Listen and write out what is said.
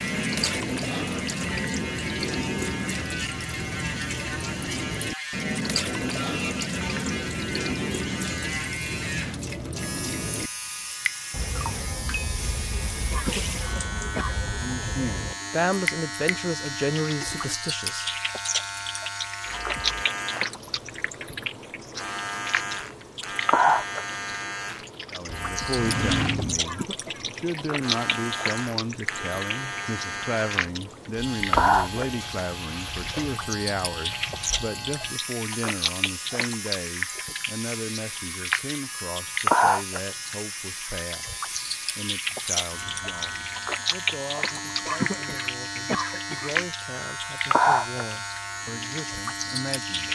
Gamblers and adventurers are generally superstitious. Should there not be someone to tell him? Mrs. Clavering then remembers Lady Clavering for 2 or 3 hours, but just before dinner on the same day, another messenger came across to say that hope was past, and that the child was gone. The dog and the spice in the water, the glorious times have been forewarned, for existence imagined.